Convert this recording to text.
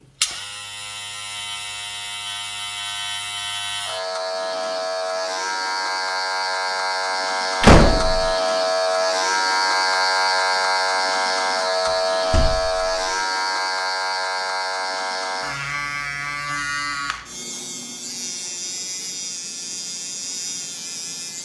(no speech)